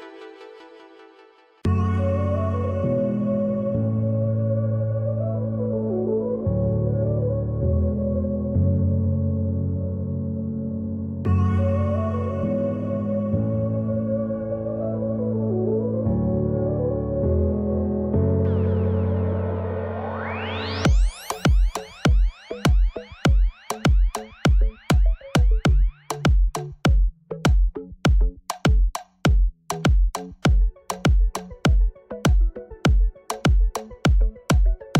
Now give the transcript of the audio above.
(no speech)